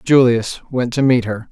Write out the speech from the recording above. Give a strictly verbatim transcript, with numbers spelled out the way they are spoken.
Julius went to meet her.